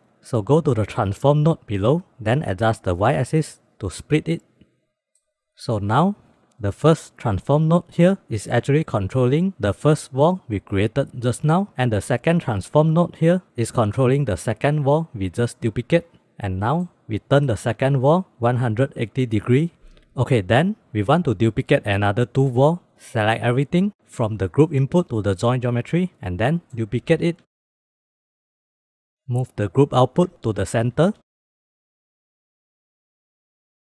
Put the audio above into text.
So go to the transform node below, then adjust the y-axis to split it. So now, the first transform node here is actually controlling the first wall we created just now, and the second transform node here is controlling the second wall we just duplicate. And now we turn the second wall 180 degrees. Okay, then we want to duplicate another 2 walls. Select everything from the group input to the joint geometry and then duplicate it. Move the group output to the center.